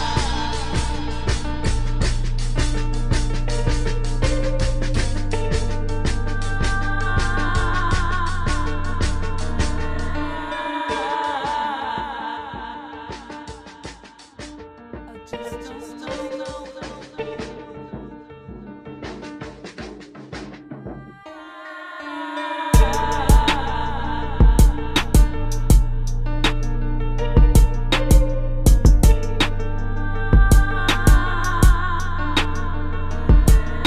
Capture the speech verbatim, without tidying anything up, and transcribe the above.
(no speech)